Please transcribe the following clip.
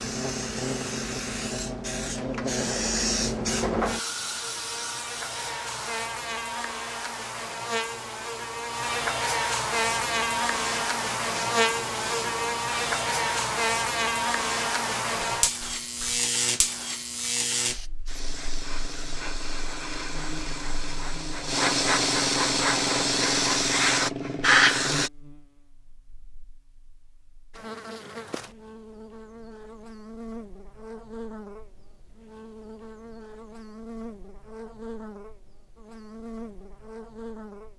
(no speech)